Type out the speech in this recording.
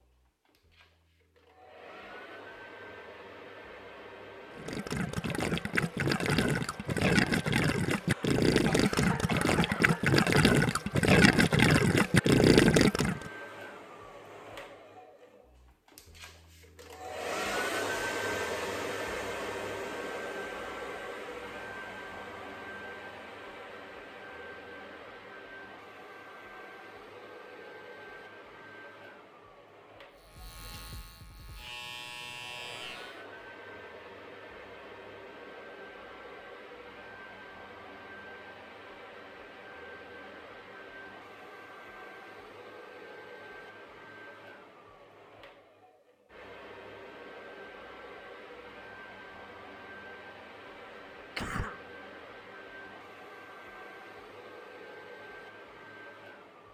(no speech)